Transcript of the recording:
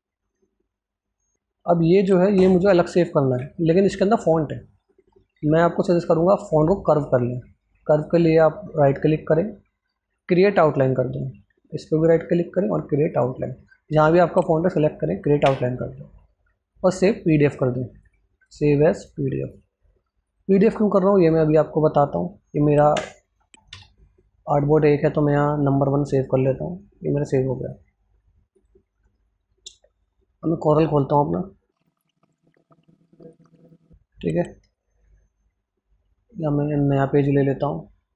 अब ये जो है ये मुझे अलग सेव करना है, लेकिन इसके अंदर फ़ॉन्ट है। मैं आपको सजेस्ट करूँगा फ़ॉन्ट को कर्व कर लें। कर्व के लिए आप राइट क्लिक करें, क्रिएट आउटलाइन कर दें, इस पर भी राइट क्लिक करें और क्रिएट आउटलाइन, जहाँ भी आपका फ़ॉन्ट है सेलेक्ट करें, क्रिएट आउटलाइन कर दें और सेव PDF कर दें, सेव एज PDF क्यों कर रहा हूँ ये मैं अभी आपको बताता हूँ। ये मेरा आर्टबोर्ड 1 है तो मैं यहाँ नंबर 1 सेव कर लेता हूँ, ये मेरा सेव हो गया। अब मैं कोरल खोलता हूँ अपना, ठीक है, या मैं नया पेज ले लेता हूँ,